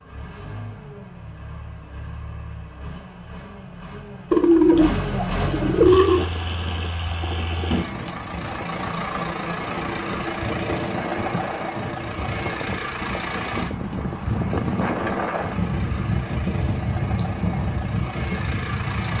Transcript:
(no speech)